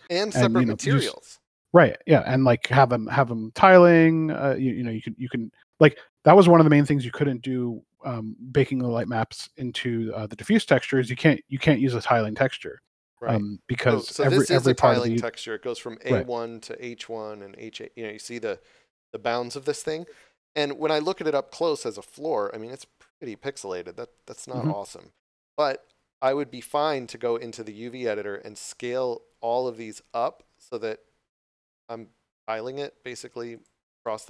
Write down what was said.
and separate materials. Right. Yeah. And like have them tiling, you can like, that was one of the main things you couldn't do baking the light maps into the diffuse textures. You can't use a tiling texture. Right. Because so this is a tiling texture. It goes from A1 to H1 and H8. You see the bounds of this thing. And when I look at it up close as a floor, I mean, it's pretty pixelated. That's not awesome. But I would be fine to go into the UV editor and scale all of these up so that I'm tiling it basically across